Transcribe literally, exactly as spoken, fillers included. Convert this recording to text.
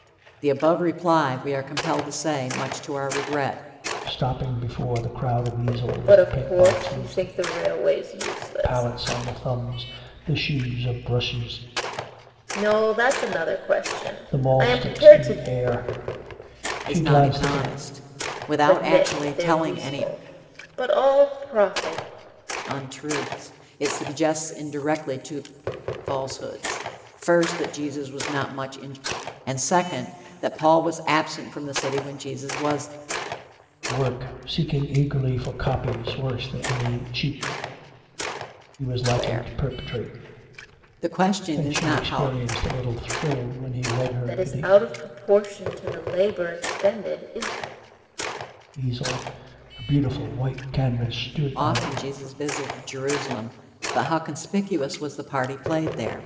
The above reply, we are compelled to say, much to our regret. Stopping before the crowd of easels, but of course boxes, you think the railway's useless. Pallets on the thumbs, the shoes of brushes. No, that's another question. The mall I am prepared to air. It's not honest, without actually telling any. But all profit. Untruths. It suggests indirectly to falsehoods. First, that Jesus was not much in, and second, that Paul was absent from the city when Jesus was. Work, seeking eagerly for copies, worse than any cheat he was likely to perpetrate. The question is not how. He experienced a little thrill when he read her. That is out of proportion to the labor expended, isn't it? Easel, a beautiful white canvas stood. Often Jesus visited Jerusalem, but how conspicuous was the part he played there?